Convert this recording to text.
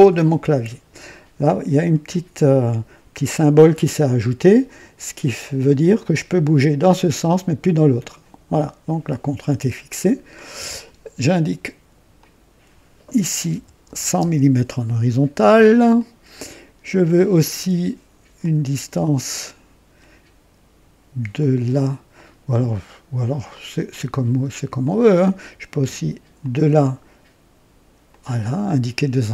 de mon clavier. Là, il y a un petit symbole qui s'est ajouté, ce qui veut dire que je peux bouger dans ce sens, mais plus dans l'autre. Voilà, donc la contrainte est fixée. J'indique ici 100 mm en horizontal. Je veux aussi une distance de là, ou alors c'est comme on veut, hein. Je peux aussi de là à là indiquer 2